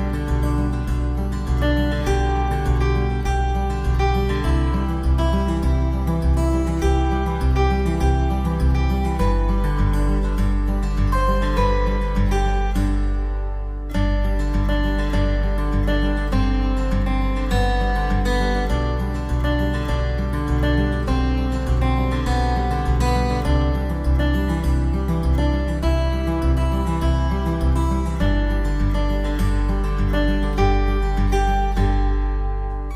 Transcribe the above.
(no speech)